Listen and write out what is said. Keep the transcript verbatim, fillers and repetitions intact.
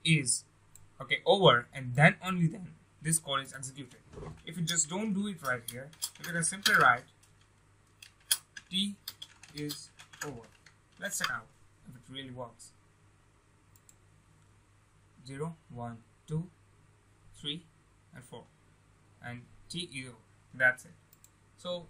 is okay over, and then only then this code is executed. If you just don't do it right here, you can simply write T is over. Let's check out if it really works. zero, one, two, three, and four, and T is over. That's it. So